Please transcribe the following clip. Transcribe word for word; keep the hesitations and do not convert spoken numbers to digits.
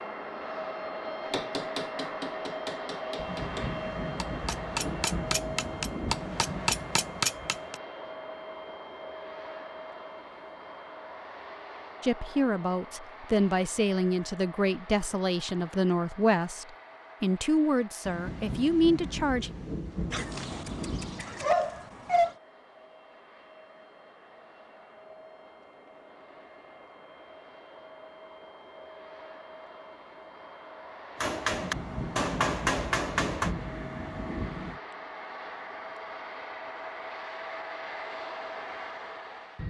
Ship hereabouts than by sailing into the great desolation of the Northwest. In two words, sir, if you mean to charge...